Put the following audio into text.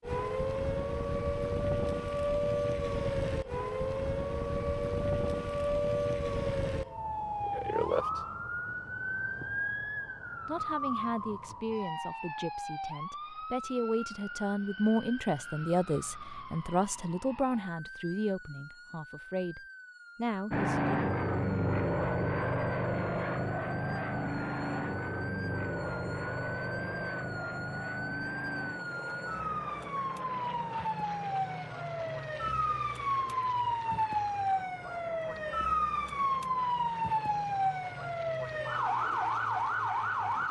Your left. Not having had the experience of the gypsy tent, Betty awaited her turn with more interest than the others, and thrust her little brown hand through the opening, half afraid. Now